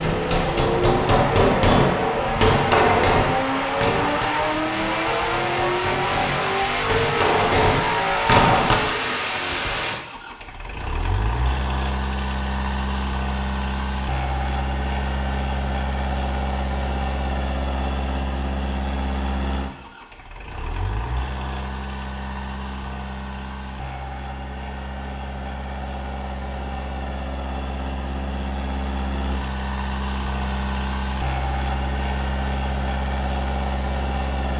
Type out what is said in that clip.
(no speech)